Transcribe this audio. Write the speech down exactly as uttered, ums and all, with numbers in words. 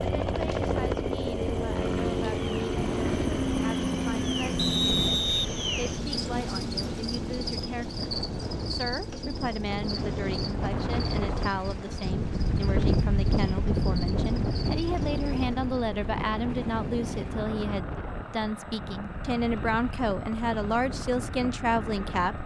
Sir, replied a man with a dirty complexion and a towel of the same, emerging from the kennel before mentioned. Hetty had laid her hand on the letter, but Adam did not loose it till he had done speaking. In a brown coat and had a large sealskin traveling cap,